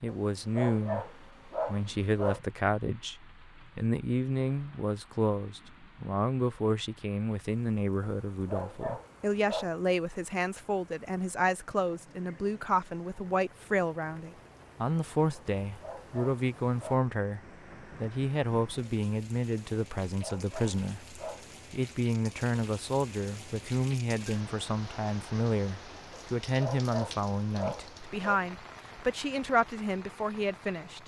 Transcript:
It was noon when she had left the cottage, and the evening was closed long before she came within the neighborhood of Udolpho. Ilyasha lay with his hands folded and his eyes closed in a blue coffin with a white frill round it. On the fourth day, Ludovico informed her that he had hopes of being admitted to the presence of the prisoner, it being the turn of a soldier with whom he had been for some time familiar, to attend him on the following night. Behind, but she interrupted him before he had finished.